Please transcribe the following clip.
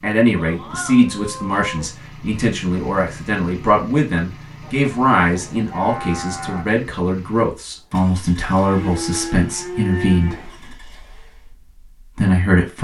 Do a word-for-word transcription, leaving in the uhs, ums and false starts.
At any rate, the seeds which the Martians, intentionally or accidentally, brought with them gave rise, in all cases, to red-colored growths. Almost intolerable suspense intervened. Then I heard it